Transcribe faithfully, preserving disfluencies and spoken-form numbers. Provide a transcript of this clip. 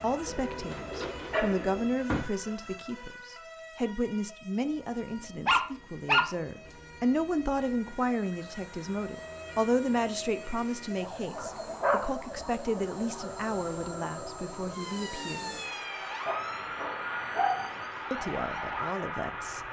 All the spectators, from the governor of the prison to the keepers, had witnessed many other incidents equally absurd, and no one thought of inquiring the detective's motive. Although the magistrate promised to make haste, Lecoq expected that at least an hour would elapse before he reappeared. Guilty of, at all events,